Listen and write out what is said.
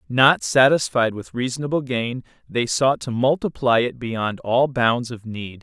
Not satisfied with reasonable gain, they sought to multiply it beyond all bounds of need.